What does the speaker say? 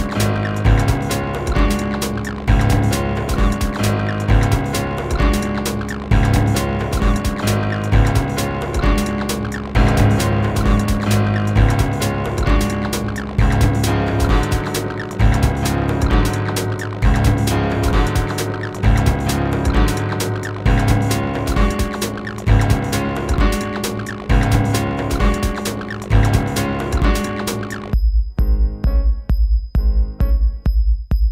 (no speech)